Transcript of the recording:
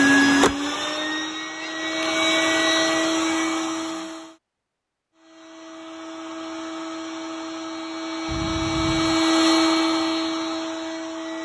(no speech)